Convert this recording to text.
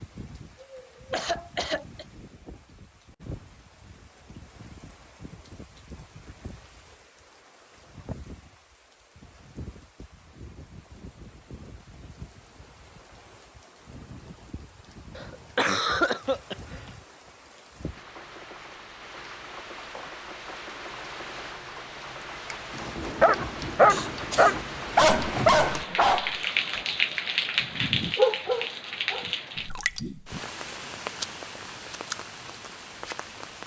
(no speech)